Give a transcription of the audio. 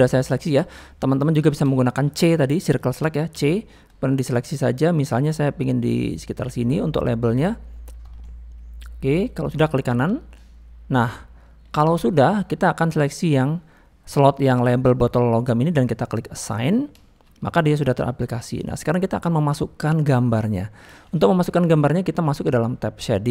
Sudah saya seleksi ya. Teman-teman juga bisa menggunakan C tadi, circle select ya, C. Kemudian diseleksi saja, misalnya saya ingin di sekitar sini untuk labelnya. Oke, kalau sudah klik kanan. Nah, kalau sudah, kita akan seleksi yang slot yang label botol logam ini dan kita klik assign. Maka dia sudah teraplikasi. Nah, sekarang kita akan memasukkan gambarnya. Untuk memasukkan gambarnya, kita masuk ke dalam tab shading.